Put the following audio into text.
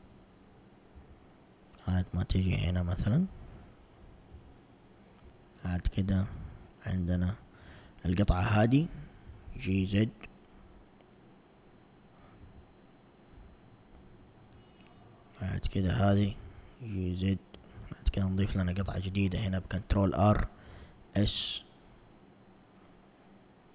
لغاية ما تجي هنا مثلا. بعد كده عندنا القطعة هذه جي زد بعد كده هذه جي زد. بعد كده نضيف لنا قطعة جديدة هنا بكنترول ار اس